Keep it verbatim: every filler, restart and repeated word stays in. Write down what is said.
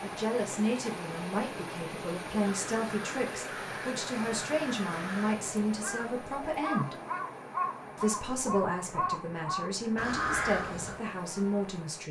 A jealous native woman might be capable of playing stealthy tricks, which to her strange mind might seem to serve a proper end. This possible aspect of the matter as he mounted the staircase of the house in Mortimer Street.